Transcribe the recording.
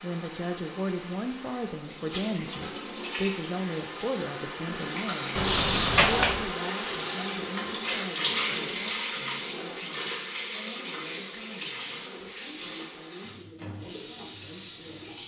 when the judge awarded 1 farthing for damages. This is only a quarter of the cent amount.